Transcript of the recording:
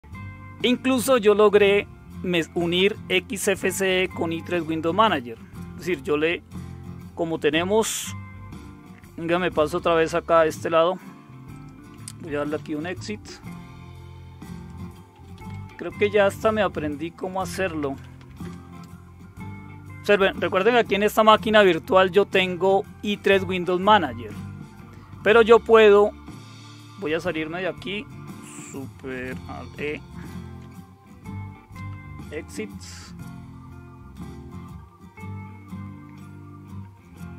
Incluso yo logré unir XFCE con i3 Window Manager. Es decir, como tenemos, venga, me paso otra vez acá a este lado. Voy a darle aquí un exit. Creo que ya hasta me aprendí cómo hacerlo. Observen, recuerden que aquí en esta máquina virtual yo tengo i3 Windows Manager. Pero yo puedo, voy a salirme de aquí, super exit.